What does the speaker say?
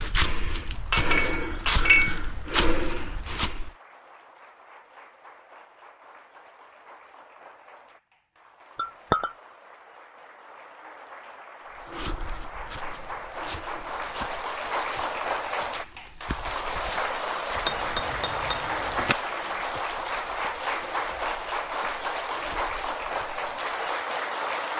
(no speech)